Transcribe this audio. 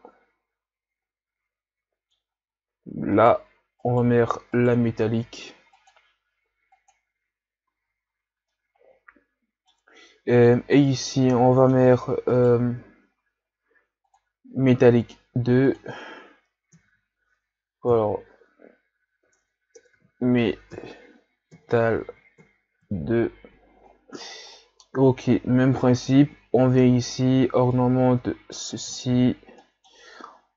Là, on va mettre la métallique. Et ici, on va mettre métallique 2. Alors, métal 2. Ok, même principe. On vient ici, ornemente ceci.